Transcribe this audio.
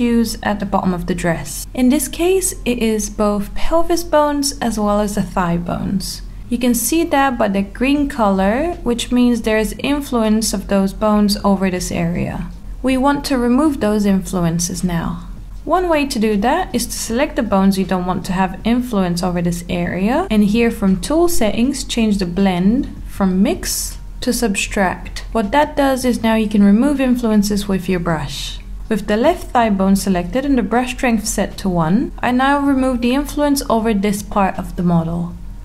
use at the bottom of the dress. In this case, it is both pelvis bones as well as the thigh bones. You can see that by the green color, which means there is influence of those bones over this area. We want to remove those influences now. One way to do that is to select the bones you don't want to have influence over this area, and here from Tool Settings, change the blend from Mix to Subtract. What that does is now you can remove influences with your brush. With the left thigh bone selected and the brush strength set to 1, I now remove the influence over this part of the model.